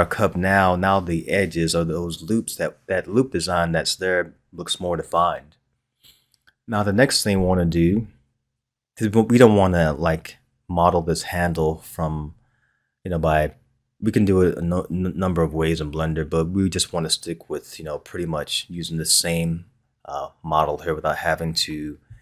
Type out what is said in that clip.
our cup now the edges or those loops, that loop design that's there looks more defined. Now the next thing we want to do is we don't want to like model this handle from, we can do it a number of ways in Blender, but we just want to stick with, pretty much using the same model here without having to